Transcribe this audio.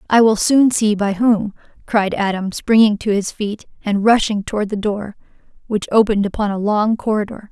"I will soon see by whom," cried Adam, springing to his feet and rushing toward the door, which opened upon a long corridor.